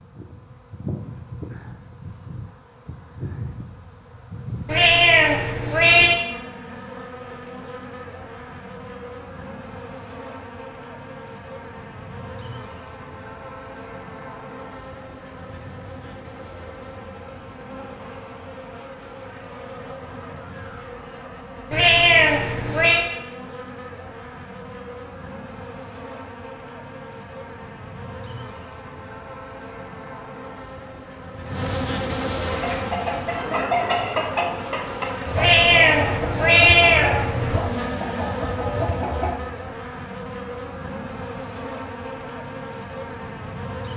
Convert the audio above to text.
(no speech)